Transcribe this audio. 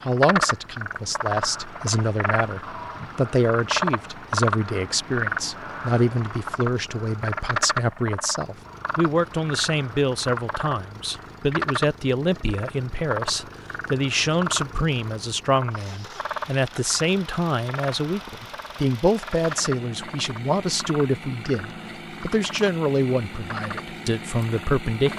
How long such conquests last is another matter, but they are achieved as everyday experience, not even to be flourished away by Potsdam itself. We worked on the same bill several times, but it was at the Olympia in Paris that he shone supreme as a strongman, and at the same time as a weakling. Being both bad sailors, we should want a steward if we did, but there's generally one provided. It from the perpendicular